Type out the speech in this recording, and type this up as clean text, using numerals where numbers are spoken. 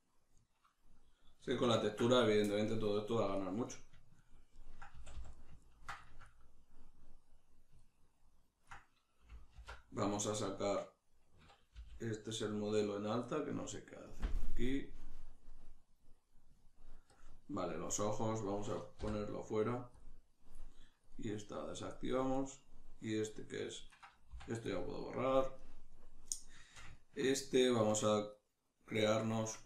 Sí, con la textura, evidentemente, todo esto va a ganar mucho. Vamos a sacar... Este es el modelo en alta, que no sé qué hace aquí. Vale, los ojos, vamos a ponerlo fuera. Y esta desactivamos. Y este que es... Esto ya puedo borrar. Este vamos a crearnos